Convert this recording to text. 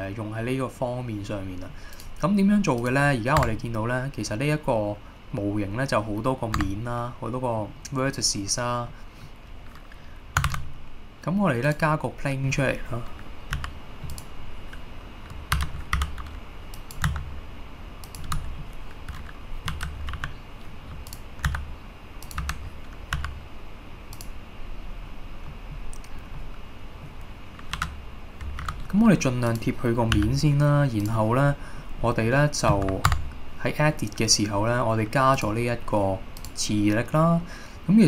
用喺呢個方面上面啦。咁點樣做嘅咧？而家我哋見到咧，其實呢一個模型咧就好多個面啦，好多個 vertices 啦。咁我哋咧加個 plane 出嚟啦。咁我哋盡量貼佢個面先啦，然後咧我哋咧就喺 edit 嘅時候咧，我哋加咗呢一個磁力啦。咁